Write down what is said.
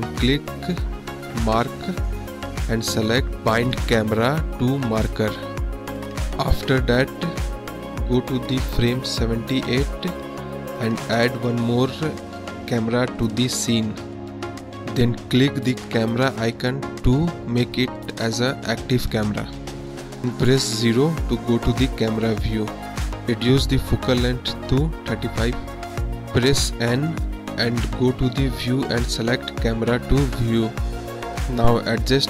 Click mark and select bind camera to marker. After that, go to the frame 78 and add one more camera to the scene. Then click the camera icon to make it as an active camera. Press 0 to go to the camera view. Reduce the focal length to 35. Press N and go to the view and select camera to view. Now adjust